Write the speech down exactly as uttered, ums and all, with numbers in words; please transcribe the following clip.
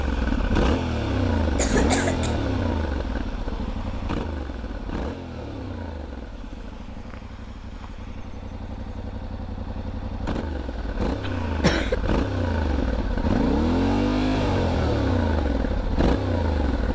(no speech)